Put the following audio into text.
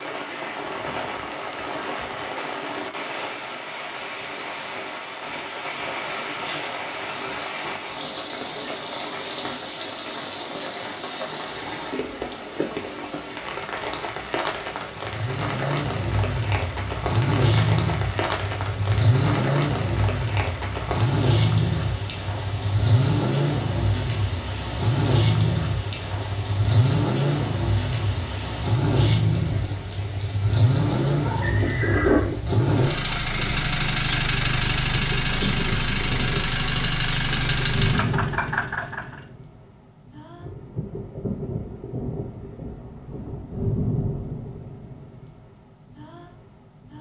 (no speech)